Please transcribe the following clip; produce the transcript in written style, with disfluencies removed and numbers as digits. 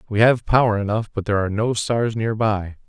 We have power enough, but there are no stars nearby.